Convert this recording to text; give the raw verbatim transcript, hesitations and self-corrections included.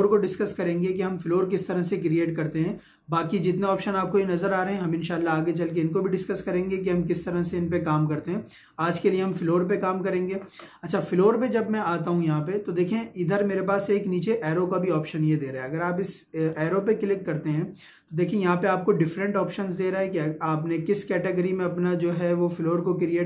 को डिस्कस करेंगे कि हम फ्लोर किस तरह से क्रिएट करते हैं। बाकी जितने ऑप्शन आपको ये नजर आ रहे हैं हम इंशाल्लाह आगे चल के इनको भी डिस्कस करेंगे कि हम किस तरह से इन पे काम करते हैं। आज के लिए हम फ्लोर पे काम करेंगे। अच्छा, फ्लोर पे जब मैं आता हूँ यहाँ पे तो देखें इधर मेरे पास एक नीचे एरो का भी ऑप्शन ये दे रहा है। अगर आप इस एरो पे क्लिक करते हैं तो देखिए यहाँ पे आपको डिफरेंट ऑप्शन दे रहा है कि आपने किस कैटेगरी में अपना जो है वो फ्लोर को क्रिएट